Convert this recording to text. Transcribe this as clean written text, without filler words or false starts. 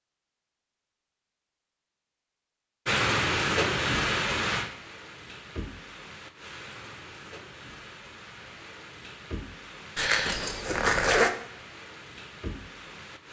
(no speech)